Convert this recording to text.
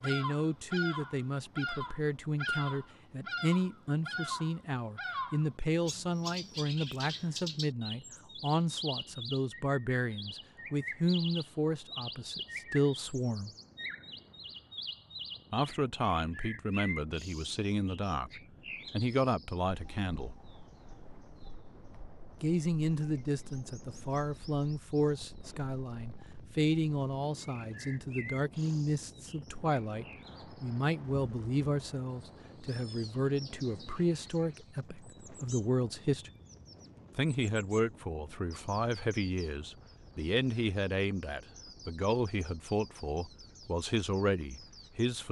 They know, too, that they must be prepared to encounter at any unforeseen hour, in the pale sunlight or in the blackness of midnight, onslaughts of those barbarians with whom the forest opposite still swarm. After a time, Pete remembered that he was sitting in the dark, and he got up to light a candle. Gazing into the distance at the far-flung forest skyline, fading on all sides into the darkening mists of twilight, we might well believe ourselves to have reverted to a prehistoric epoch of the world's history. The thing he had worked for through 5 heavy years, the end he had aimed at, the goal he had fought for, was his already, his for